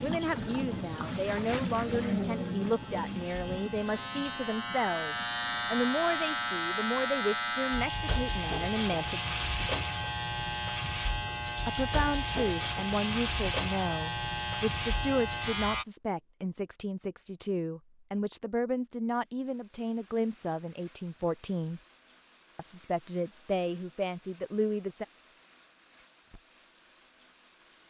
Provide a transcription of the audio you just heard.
Women have views now. They are no longer content to be looked at merely. They must see for themselves. And the more they see, the more they wish to domesticate men and emancipate. A profound truth, and one useful to know, which the Stuarts did not suspect in 1662, and which the Bourbons did not even obtain a glimpse of in 1814. Suspected it they who fancied that Louis II